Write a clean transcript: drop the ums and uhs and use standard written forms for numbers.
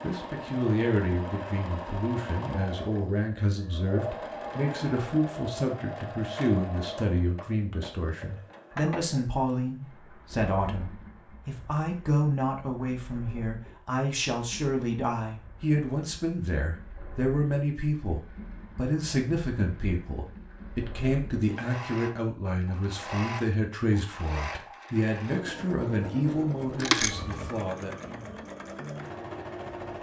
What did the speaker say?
This peculiarity of the dream of pollution, as O. Rank has observed, makes it a fruitful subject to pursue in the study of dream distortion. "Then listen, Pauline," said Autumn. "If I go not away from here, I shall surely die." He had once been there. There were many people, but insignificant people. It came to the accurate outline of his fame they had traced for it, the admixture of an evil motive was the flaw that